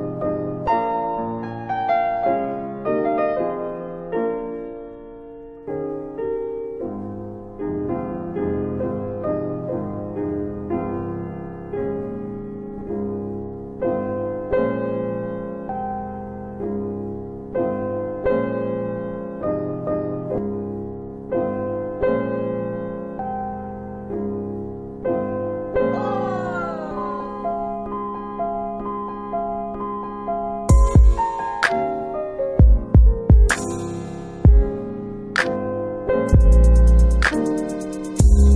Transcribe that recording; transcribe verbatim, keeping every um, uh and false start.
(no speech)